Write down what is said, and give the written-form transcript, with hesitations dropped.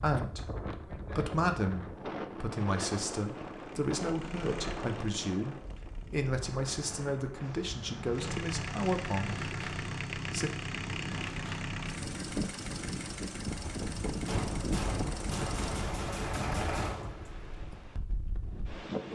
Aunt, but madam, put in my sister, there is no hurt, I presume, in letting my sister know the condition she goes to Miss Hourpond.